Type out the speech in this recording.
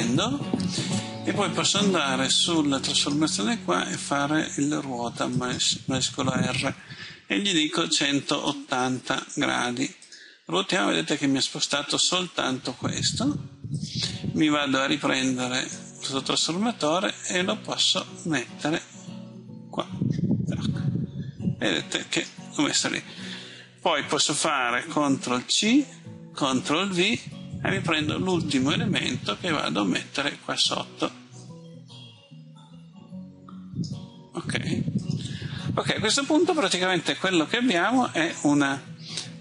e poi posso andare sulla trasformazione qua e fare il ruota maiuscolo R e gli dico 180 gradi. Ruotiamo, vedete che mi ha spostato soltanto questo. Mi vado a riprendere questo trasformatore e lo posso mettere qua. Vedete che l'ho messo lì. Poi posso fare CTRL-C, CTRL-V e mi prendo l'ultimo elemento che vado a mettere qua sotto. Ok, a questo punto praticamente quello che abbiamo è una